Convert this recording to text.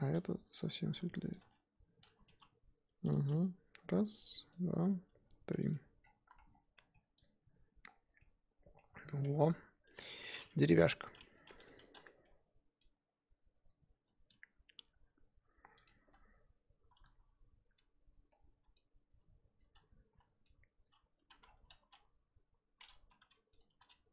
А это совсем светлее. Угу. Раз, два, три. О, деревяшка.